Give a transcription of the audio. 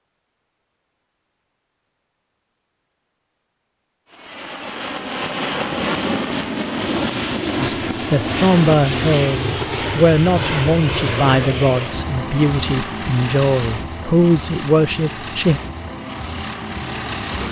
The somber hills were not haunted by the gods of beauty and joy, whose worship she